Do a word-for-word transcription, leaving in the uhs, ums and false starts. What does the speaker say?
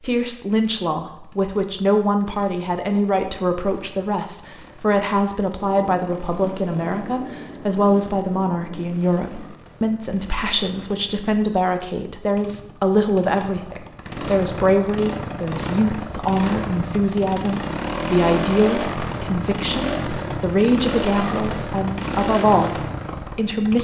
fierce lynch law, with which no one party had any right to reproach the rest, for it has been applied by the Republic in America, as well as by the monarchy in Europe. And passions which defend a barricade, there is a little of everything. There is bravery, there is youth, honor, enthusiasm, the ideal, conviction, the rage of a gambler, and, above all, intermittent